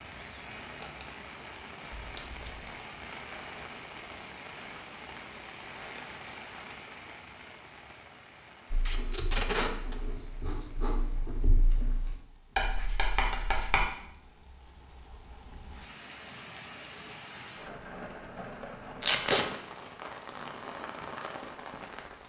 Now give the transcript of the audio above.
(no speech)